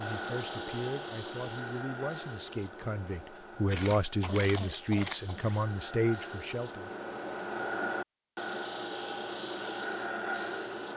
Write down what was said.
When he first appeared, I thought he really was an escaped convict who had lost his way in the streets and come on the stage for shelter.